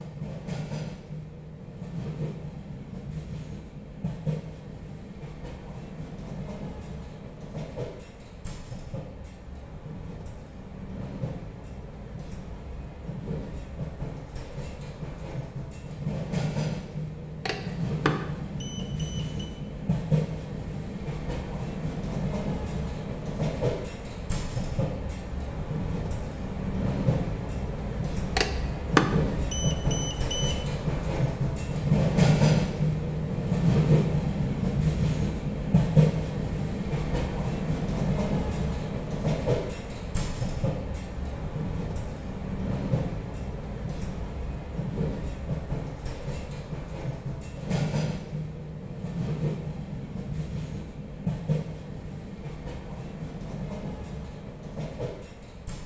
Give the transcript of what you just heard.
(no speech)